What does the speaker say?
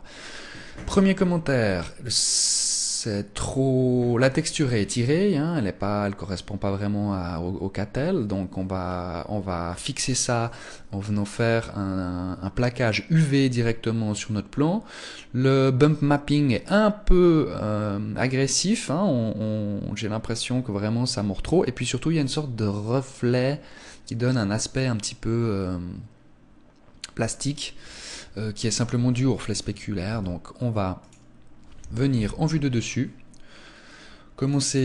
Premier commentaire, c'est trop... La texture est étirée, hein, elle correspond pas vraiment au catel, donc on va fixer ça en venant faire un plaquage UV directement sur notre plan. Le bump mapping est un peu agressif, hein, j'ai l'impression que vraiment ça mord trop, et puis surtout il y a une sorte de reflet qui donne un aspect un petit peu plastique, qui est simplement dû au reflet spéculaire. Donc on va venir en vue de dessus, commencer